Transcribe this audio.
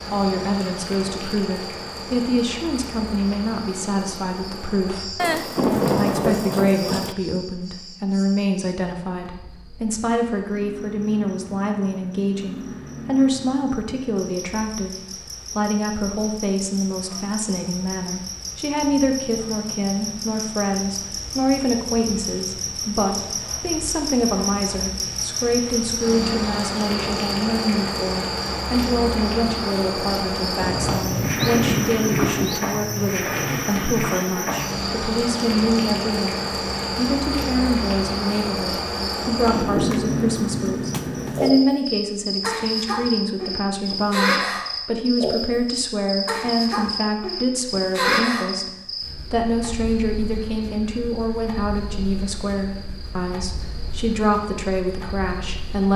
All your evidence goes to prove it. Yet the assurance company may not be satisfied with the proof. I expect the grave will have to be opened, and the remains identified. In spite of her grief, her demeanor was lively and engaging, and her smile particularly attractive, lighting up her whole face in the most fascinating manner. She had neither kith nor kin, nor friends, nor even acquaintances, but, being something of a miser, scraped and screwed to amass money she had no need for, and dwelt in a wretched little apartment in Backslide, whence she daily issued to work little and pilfer much. The policemen knew everyone, even to the errand boys of the neighborhood, who brought parcels of Christmas goods, and in many cases had exchanged greetings with the passers-by. But he was prepared to swear, and in fact did swear at the inquest, that no stranger either came into or went out of Geneva Square. She dropped the tray with a crash and